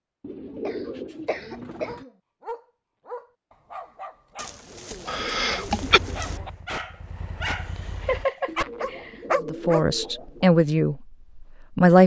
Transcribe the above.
The forest, and with you. My life